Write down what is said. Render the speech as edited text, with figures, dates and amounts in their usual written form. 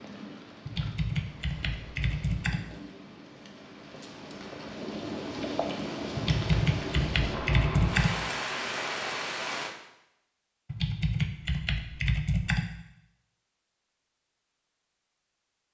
(no speech)